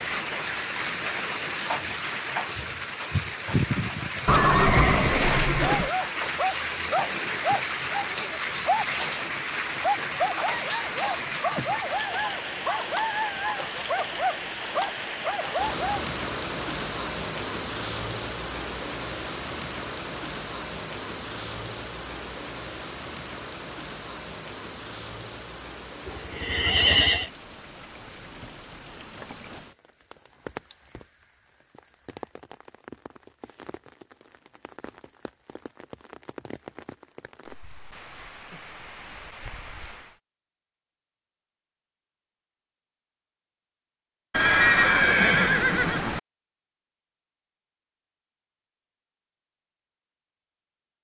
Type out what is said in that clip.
(no speech)